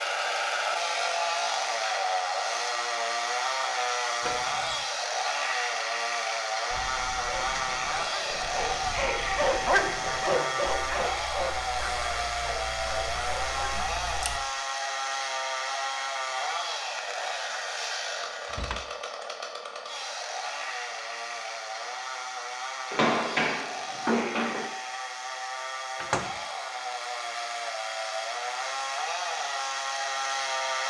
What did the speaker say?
(no speech)